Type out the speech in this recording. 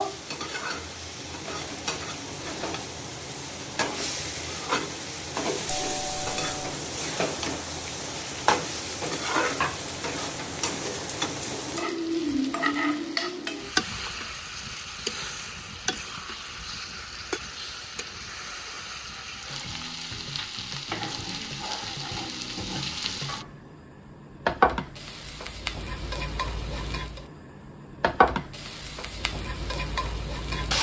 (no speech)